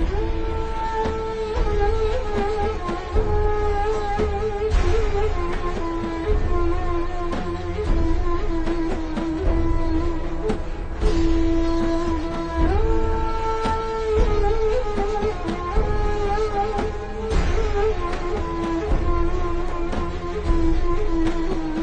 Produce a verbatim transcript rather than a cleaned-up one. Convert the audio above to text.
(no speech)